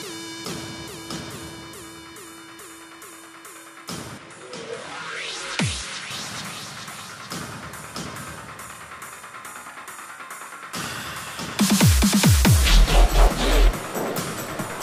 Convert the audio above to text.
(no speech)